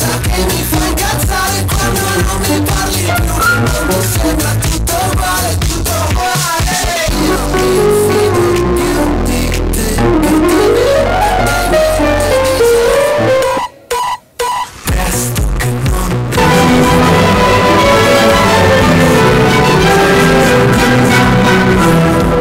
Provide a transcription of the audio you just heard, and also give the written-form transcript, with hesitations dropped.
sa che mi fa incazzare quando non mi parli più, e mi sembra tutto uguale, tutto uguale. Io mi fido più di te che di me, presto che non